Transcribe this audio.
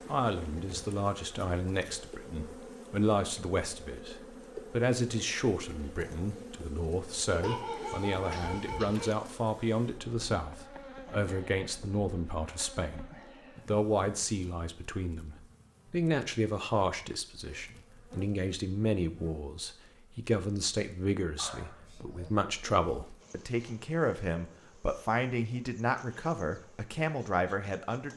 Ireland is the largest island next to Britain and lies to the west of it, but as it is shorter than Britain to the north, so, on the other hand, it runs out far beyond it to the south, over against the northern part of Spain, though a wide sea lies between them. Being naturally of a harsh disposition and engaged in many wars, he governed the state vigorously, but with much trouble. Taking care of him, but finding he did not recover, a camel driver had undertaken